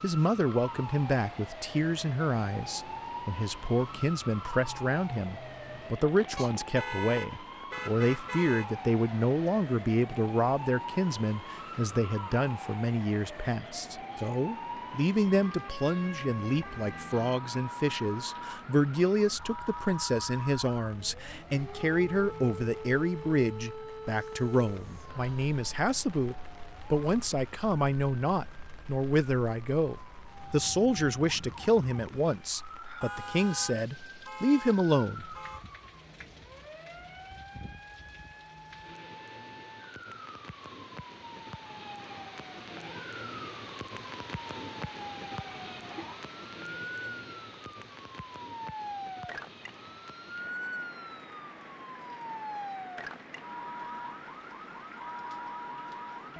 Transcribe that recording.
His mother welcomed him back with tears in her eyes, and his poor kinsmen pressed round him, but the rich ones kept away, for they feared that they would no longer be able to rob their kinsmen as they had done for many years past. So, leaving them to plunge and leap like frogs and fishes, Virgilius took the princess in his arms and carried her over the airy bridge back to Rome. "My name is Hassebu, but whence I come I know not, nor whither I go." The soldiers wished to kill him at once, but the king said, "Leave him alone."